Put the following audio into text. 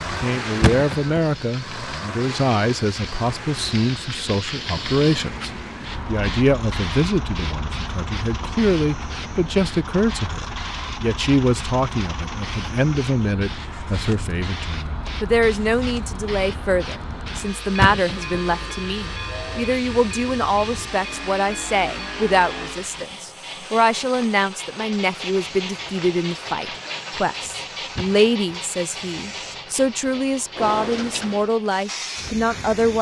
became aware of America under his eyes as a possible scene for social operations. The idea of a visit to the wonderful country had clearly but just occurred to her, yet she was talking of it at the end of a minute as her favorite term. But there is no need to delay further, since the matter has been left to me. Either you will do in all respects what I say, without resistance, or I shall announce that my nephew has been defeated in the fight. Quest. Lady, says he, so truly as God in this mortal life could not otherwise